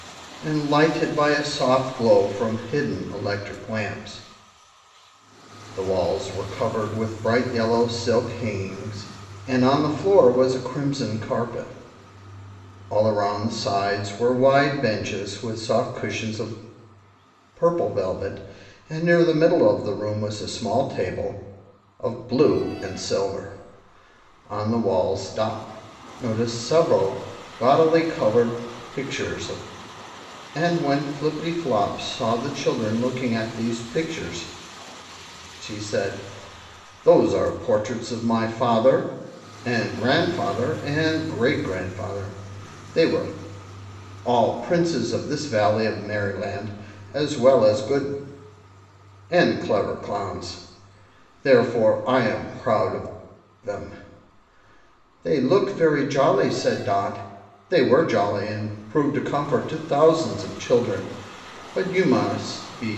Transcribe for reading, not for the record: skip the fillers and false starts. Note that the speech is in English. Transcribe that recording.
and lighted by a soft glow from hidden electric lamps. The walls were covered with bright yellow silk hangings, and on the floor was a crimson carpet. All around the sides were wide benches with soft cushions of purple velvet, and near the middle of the room was a small table of blue and silver. On the walls, Dot noticed several gaudily colored pictures, and when Flippity-Flop saw the children looking at these pictures, she said, "Those are portraits of my father and grandfather and great-grandfather. They were all princes of this valley of Merryland, as well as good and clever clowns. Therefore, I am proud of them." "They looked very jolly," said Dot. "They were jolly and proved a comfort to thousands of children, but you must be